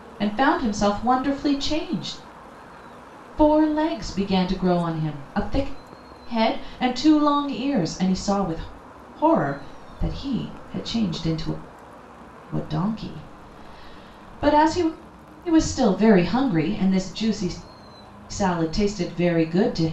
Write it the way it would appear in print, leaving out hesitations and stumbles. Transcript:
and found himself wonderfully changed. 4 legs began to grow on him, a thick head and 2 long ears, and he saw with horror that he had changed into a donkey. But as he was still very hungry, and this juicy salad tasted very good to